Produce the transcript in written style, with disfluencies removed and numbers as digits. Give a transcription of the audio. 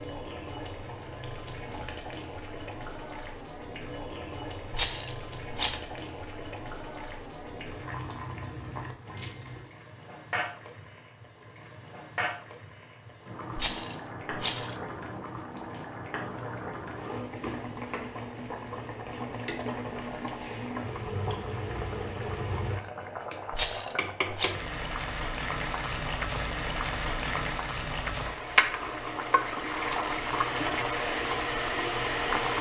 (no speech)